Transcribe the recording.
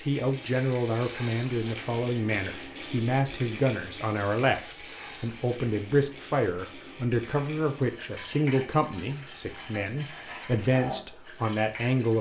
He outgeneraled our commander in the following manner: he massed his gunners on our left, and opened a brisk fire, under cover of which a single company (6 men) advanced on that angle of